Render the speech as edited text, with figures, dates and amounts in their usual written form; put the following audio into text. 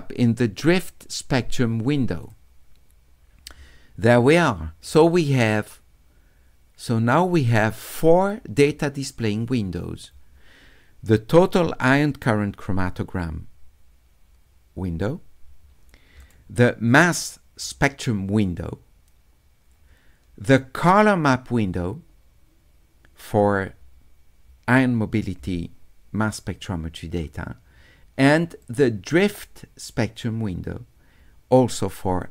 in the drift spectrum window. There we are. So now we have 4 data displaying windows. The total ion current chromatogram window, the mass spectrum window, the color map window for ion mobility mass spectrometry data, and the drift spectrum window also for